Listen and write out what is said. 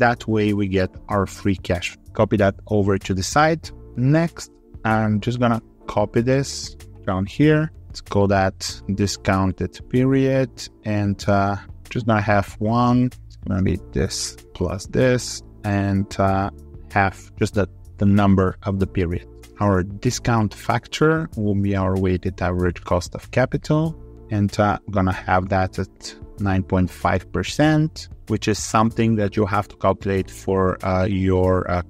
That way we get our free cash. Copy that over to the side. Next, I'm just gonna copy this down here. Let's call that discounted period, and just gonna have one. It's gonna be this plus this, and have just the number of the period. Our discount factor will be our weighted average cost of capital, and I'm gonna have that at 9.5%, which is something that you have to calculate for your